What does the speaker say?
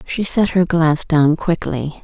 She set her glass down quickly.